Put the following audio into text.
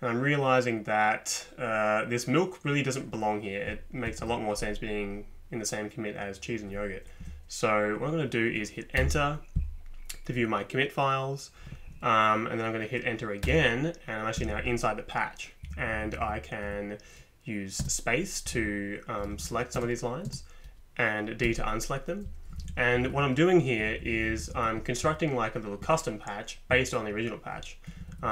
And I'm realizing that this milk really doesn't belong here. It makes a lot more sense being in the same commit as cheese and yogurt. So what I'm going to do is hit enter to view my commit files. And then I'm going to hit enter again, and I'm actually now inside the patch. And I can use space to select some of these lines and D to unselect them. And what I'm doing here is I'm constructing like a little custom patch based on the original patch.